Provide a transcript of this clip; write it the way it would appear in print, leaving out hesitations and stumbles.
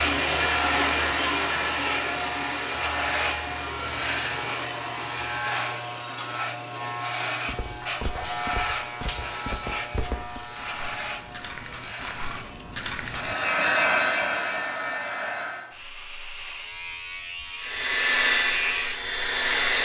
(no speech)